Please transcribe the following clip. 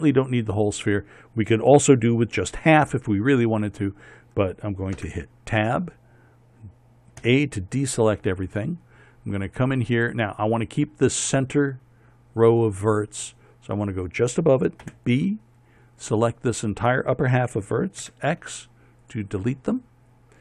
don't need the whole sphere. We could also do with just half if we really wanted to, but I'm going to hit Tab, A to deselect everything. I'm going to come in here. Now, I want to keep this center row of verts, so I want to go just above it, B, select this entire upper half of verts, X, to delete them.